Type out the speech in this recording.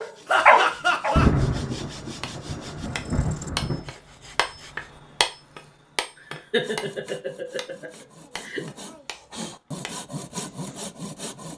(no speech)